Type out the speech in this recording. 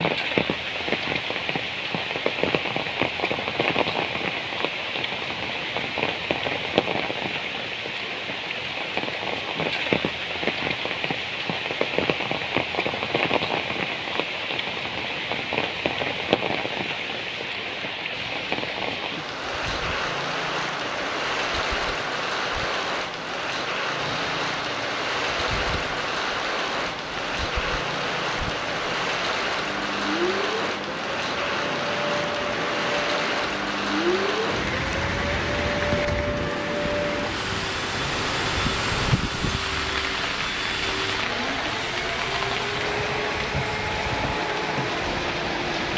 (no speech)